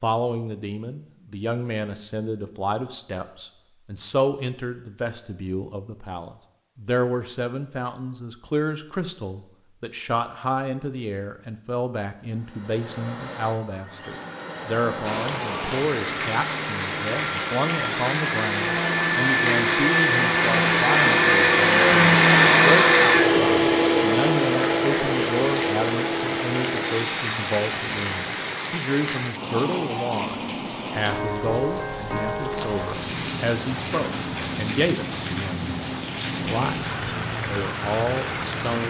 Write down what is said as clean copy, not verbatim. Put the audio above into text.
Following the demon, the young man ascended a flight of steps, and so entered the vestibule of the palace. There were 7 fountains as clear as crystal that shot high into the air and fell back into basins of alabaster. Thereupon he tore his cap from his head and flung it upon the ground, and began beating himself violently upon the ground. Great outcry! The young man opened the door of adamant and entered the first of the vaulted rooms. He drew from his girdle a wand, half of gold and half of silver, as he spoke, and gave it to the young man. Alas! they were all stone